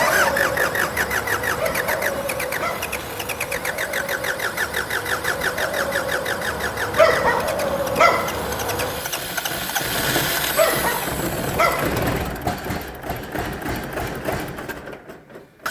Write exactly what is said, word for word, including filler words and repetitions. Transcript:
(no speech)